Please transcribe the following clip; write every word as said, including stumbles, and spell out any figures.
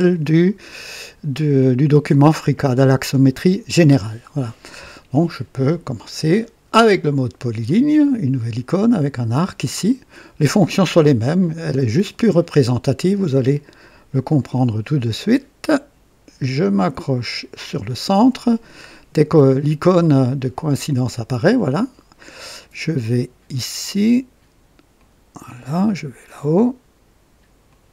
du, du, du document FreeCAD à l'axométrie générale. Voilà. Donc je peux commencer avec le mode polyligne, une nouvelle icône avec un arc ici. Les fonctions sont les mêmes, elle est juste plus représentative, vous allez le comprendre tout de suite. Je m'accroche sur le centre. Dès que l'icône de coïncidence apparaît, voilà. Je vais ici, voilà, je vais là-haut.